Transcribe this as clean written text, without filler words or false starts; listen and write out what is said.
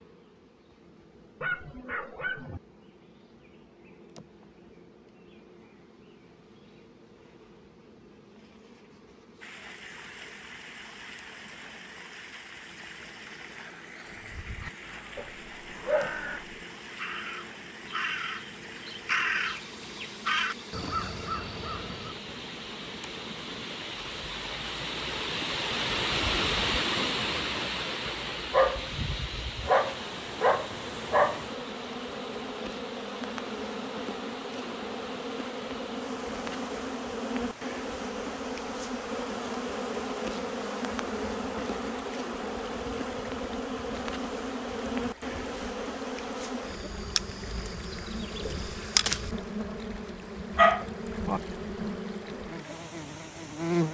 Wow.